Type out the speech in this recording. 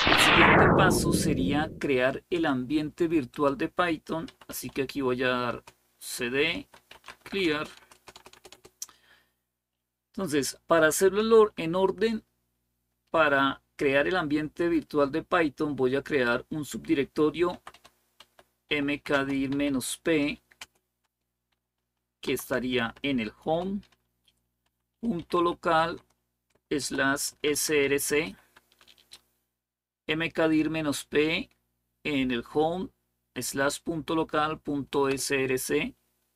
El siguiente paso sería crear el ambiente virtual de Python, así que aquí voy a dar cd clear. Entonces, para hacerlo en orden, para crear el ambiente virtual de Python voy a crear un subdirectorio mkdir-p que estaría en el home.local/src, mkdir-p en el home/.local.src,